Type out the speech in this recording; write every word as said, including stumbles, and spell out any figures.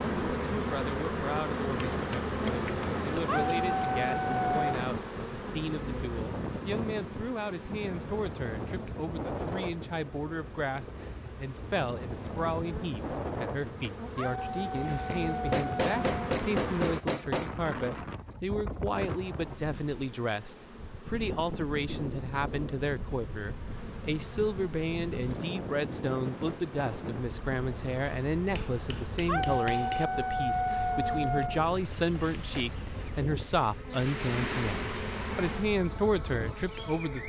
His two brothers were out of the remaining episode. They looked related to Gas and point out the scene of the duel. The young man threw out his hands towards her, tripped over the three-inch-high border of grass, and fell in a sprawling heap at her feet. The Archdeacon, his hands behind his back, paced the noiseless turkey carpet. They were quietly but definitely dressed. Pretty alterations had happened to their coiffure. A silver band and deep red stones lit the dusk of Miss Crammond's hair, and a necklace of the same colorings kept the peace between her jolly sunburnt cheek and her soft, untanned neck. But his hands towards her tripped over the